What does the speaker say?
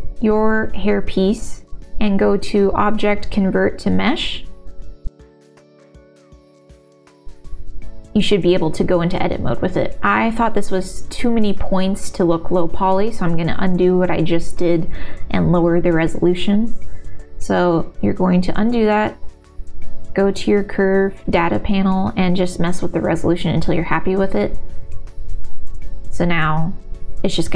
your hairpiece and go to Object, Convert to Mesh. You should be able to go into edit mode with it. I thought this was too many points to look low poly, so I'm gonna undo what I just did and lower the resolution. So you're going to undo that, go to your curve data panel and just mess with the resolution until you're happy with it. So now it's just